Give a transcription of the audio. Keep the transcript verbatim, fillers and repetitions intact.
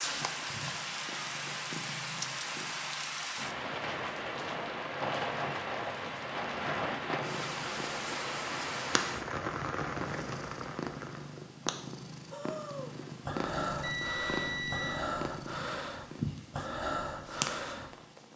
(no speech)